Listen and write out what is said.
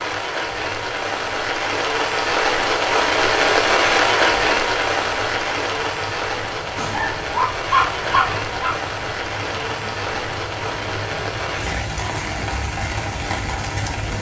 (no speech)